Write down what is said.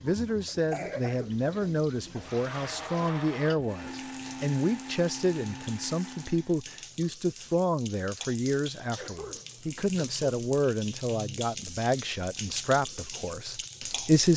Visitors said they had never noticed before how strong the air was, and weak-chested and consumptive people used to throng there for years afterward. He couldn't have said a word until I'd gotten the bag shut and strapped, of course. "Is his